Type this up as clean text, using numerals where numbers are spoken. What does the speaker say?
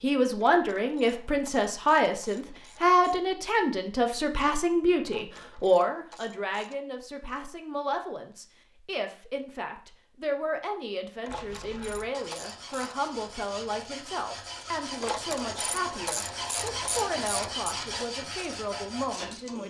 He was wondering if Princess Hyacinth had an attendant of surpassing beauty, or a dragon of surpassing malevolence, if, in fact, there were any adventures in Euralia for a humble fellow like himself, and to look so much happier. Miss Coronel thought it was a favorable moment in which